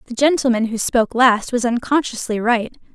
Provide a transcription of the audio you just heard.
The gentleman who spoke last was unconsciously right.